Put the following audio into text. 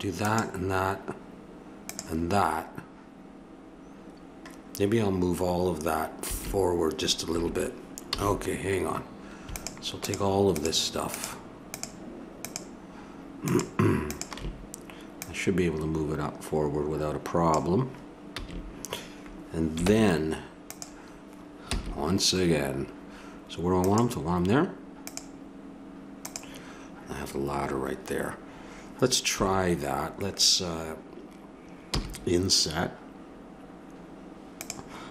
do that and that and that. Maybe I'll move all of that forward just a little bit. Okay, hang on. So I'll take all of this stuff. I should be able to move it up forward without a problem. And then, once again, so where do I want them? So I want them there. I have the ladder right there. Let's try that. Let's inset.